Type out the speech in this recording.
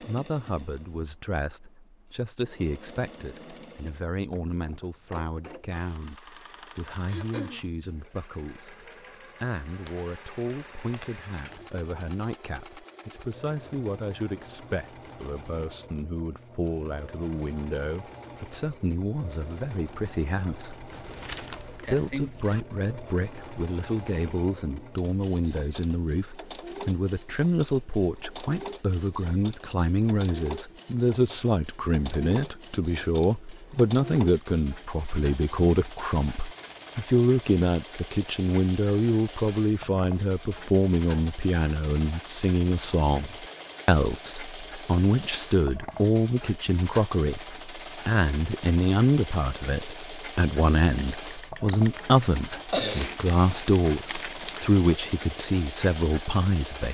Mother Hubbard was dressed just as he expected, in a very ornamental flowered gown, with high-heeled shoes and buckles, and wore a tall pointed hat over her nightcap. "It's precisely what I should expect of a person who would fall out of a window." It certainly was a very pretty house, built of bright red brick, with little gables and dormer windows in the roof, and with a trim little porch quite overgrown with climbing roses. "There's a slight crimp in it, to be sure, but nothing that can properly be called a crump. If you're looking at the kitchen window, you'll probably find her performing on the piano and singing a song." Shelves, on which stood all the kitchen crockery, and in the under part of it, at one end, was an oven with glass doors, through which he could see several pies baked.